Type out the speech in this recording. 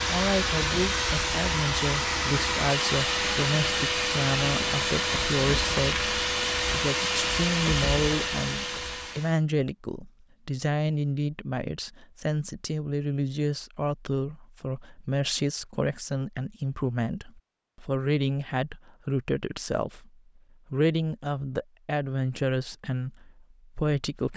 Alright, how big, as adventure describes a domestic drama affair of yours said it was extremely moral and evangelical, designed indeed by its sensitively religious author for mercy's correction and improvement. For reading had rooted itself. Reading of the adventurous and poetical